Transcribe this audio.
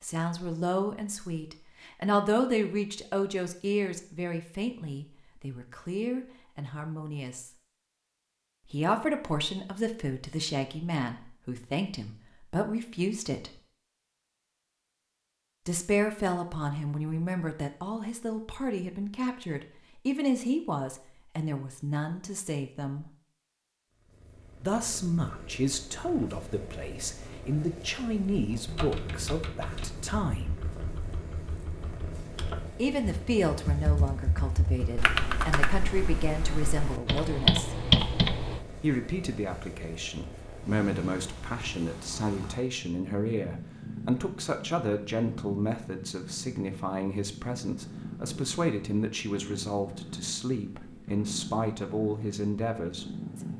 The sounds were low and sweet, and although they reached Ojo's ears very faintly, they were clear and harmonious. He offered a portion of the food to the Shaggy Man, who thanked him, but refused it. Despair fell upon him when he remembered that all his little party had been captured, even as he was, and there was none to save them. Thus much is told of the place in the Chinese books of that time. Even the fields were no longer cultivated, and the country began to resemble a wilderness. He repeated the application, murmured a most passionate salutation in her ear, and took such other gentle methods of signifying his presence as persuaded him that she was resolved to sleep, in spite of all his endeavours.